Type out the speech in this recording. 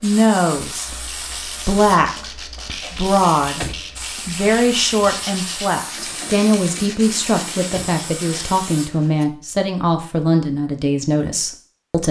Nose, black, broad, very short and flat. Daniel was deeply struck with the fact that he was talking to a man setting off for London at a day's notice.